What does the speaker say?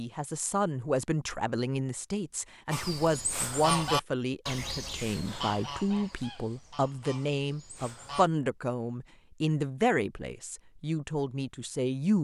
He has a son who has been traveling in the States and who was wonderfully entertained by two people of the name of Bundercombe in the very place you told me to say you